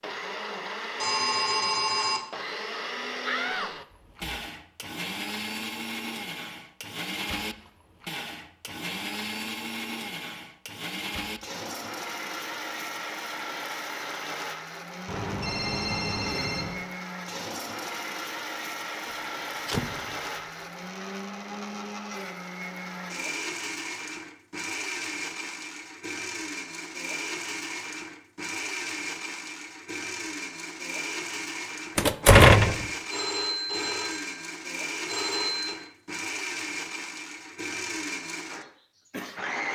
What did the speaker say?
(no speech)